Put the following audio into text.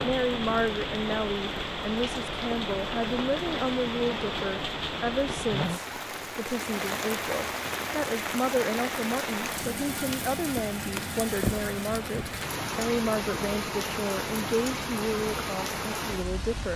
Mary, Margaret, and Nellie, and Mrs. Campbell had been living on the Rule Dipper ever since the preceding April. That is, Mother and Uncle Martin, but who can the other man be, wondered Mary Margaret. Mary Margaret ran to the shore and gazed wearily across at the Little Dipper.